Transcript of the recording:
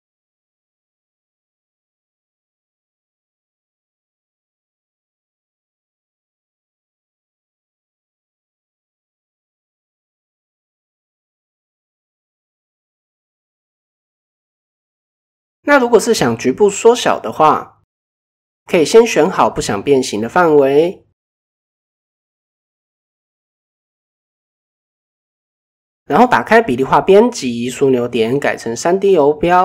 那如果是想局部缩小的话，可以先选好不想变形的范围，然后打开比例化编辑，枢纽点改成 3D 游标，